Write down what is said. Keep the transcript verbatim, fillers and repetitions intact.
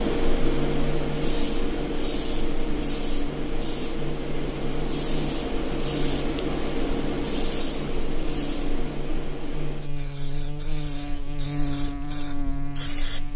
(no speech)